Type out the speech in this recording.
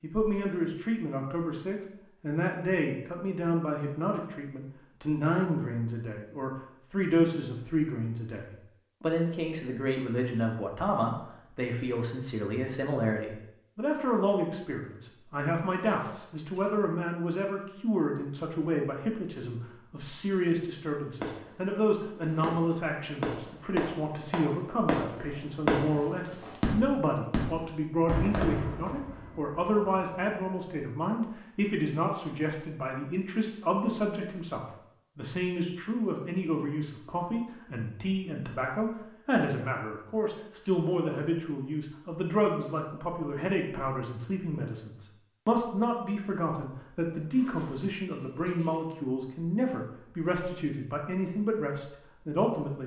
He put me under his treatment October 6th, and that day cut me down by hypnotic treatment to 9 grains a day, or 3 doses of 3 grains a day. But in the case of the great religion of Gautama, they feel sincerely a similarity. But after a long experience, I have my doubts as to whether a man was ever cured in such a way by hypnotism of serious disturbances, and of those anomalous actions which the critics want to see overcome by patients under moral ethics. Nobody ought to be brought into a hypnotic or otherwise abnormal state of mind if it is not suggested by the interests of the subject himself. The same is true of any overuse of coffee and tea and tobacco, and as a matter of course, still more the habitual use of the drugs like the popular headache powders and sleeping medicines. Must not be forgotten that the decomposition of the brain molecules can never be restituted by anything but rest, and ultimately